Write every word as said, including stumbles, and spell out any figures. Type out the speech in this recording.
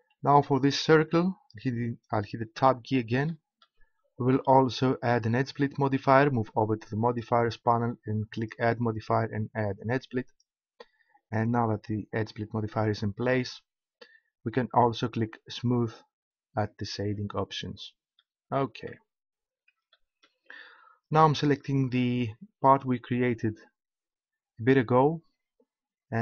Now for this circle, hit the, I'll hit the tab key again. We will also add an edge split modifier. Move over to the modifiers panel and click add modifier and add an edge split. And now that the edge split modifier is in place, we can also click smooth at the shading options. Okay. Now I'm selecting the part we created a bit ago